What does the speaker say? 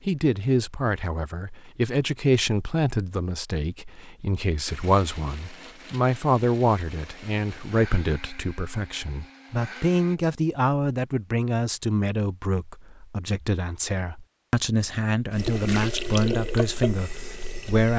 He did his part, however, if education planted the mistake, in case it was one. My father watered it and ripened it to perfection. "But think of the hour that would bring us to Meadow Brook," objected Aunt Sarah, touching his hand until the match burned up to his finger, whereat